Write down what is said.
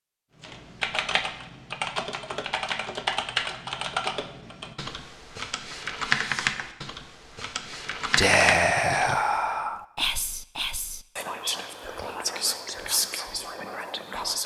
(no speech)